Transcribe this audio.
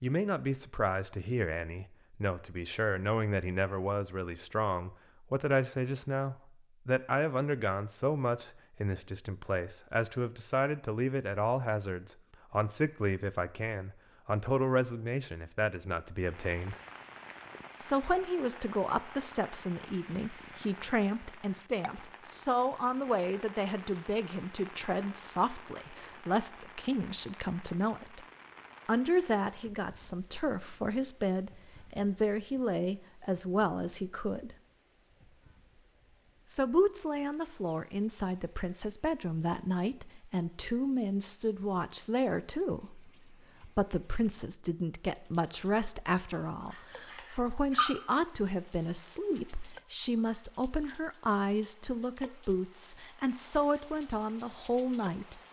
You may not be surprised to hear, Annie. No, to be sure, knowing that he never was really strong. What did I say just now? That I have undergone so much in this distant place, as to have decided to leave it at all hazards, on sick leave if I can, on total resignation if that is not to be obtained. So when he was to go up the steps in the evening, he tramped and stamped so on the way that they had to beg him to tread softly, lest the king should come to know it. Under that he got some turf for his bed, and there he lay as well as he could. So Boots lay on the floor inside the princess' bedroom that night, and 2 men stood watch there too. But the princess didn't get much rest after all, for when she ought to have been asleep, she must open her eyes to look at Boots, and so it went on the whole night.